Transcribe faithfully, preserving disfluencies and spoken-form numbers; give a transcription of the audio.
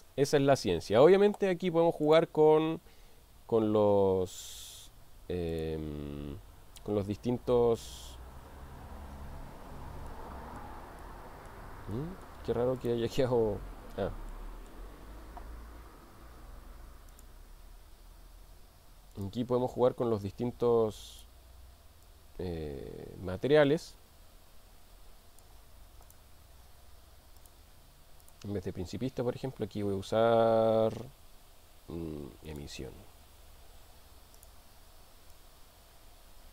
Esa es la ciencia. Obviamente aquí podemos jugar con, con los eh, con los distintos... ¿Mm? Qué raro que haya quedado... Ah. Aquí podemos jugar con los distintos eh, materiales. En vez de principista, por ejemplo, aquí voy a usar mmm, emisión.